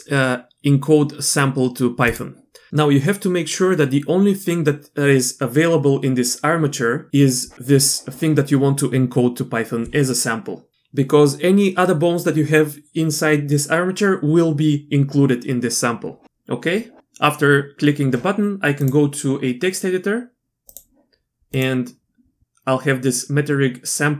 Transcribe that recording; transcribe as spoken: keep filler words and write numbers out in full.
uh, encode a sample to Python. Now you have to make sure that the only thing that is available in this armature is this thing that you want to encode to Python as a sample, because any other bones that you have inside this armature will be included in this sample. Okay? After clicking the button, I can go to a text editor and I'll have this Metarig sample